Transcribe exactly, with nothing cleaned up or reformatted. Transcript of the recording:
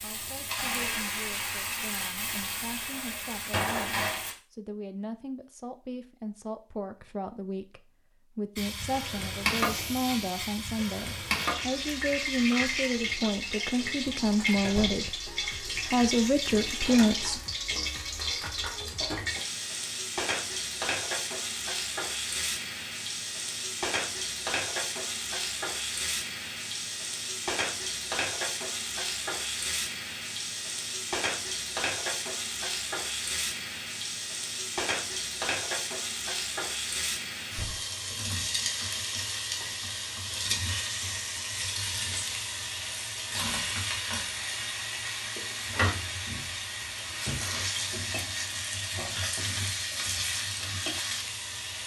Also, to wait and do it cooked down, and packing had stopped overnight, so that we had nothing but salt beef and salt pork throughout the week, with the exception of a very small duck on Sunday. As we go to the north side of the point, the country becomes more wooded, has a richer appearance.